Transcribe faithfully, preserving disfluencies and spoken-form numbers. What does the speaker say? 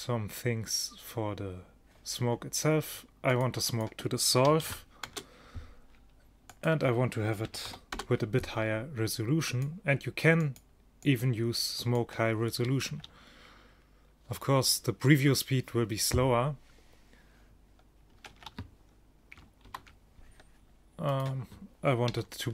some things for the smoke itself. I want the smoke to dissolve, and I want to have it with a bit higher resolution, and you can even use smoke high resolution. Of course, the preview speed will be slower. Um, I want it to